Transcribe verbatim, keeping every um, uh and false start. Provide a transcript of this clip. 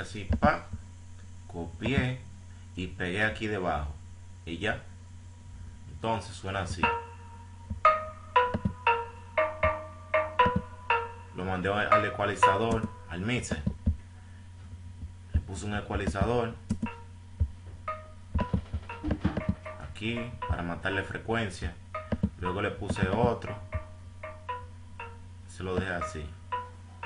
así, pa, copié y pegué aquí debajo y ya. Entonces suena así. Lo mandé al ecualizador, al mixer. Le puse un ecualizador aquí para matarle frecuencia. Luego le puse otro. Se lo dejé así.